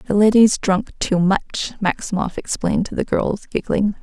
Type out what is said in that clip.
The lady's drunk too much, Maximoff explained to the girls, giggling.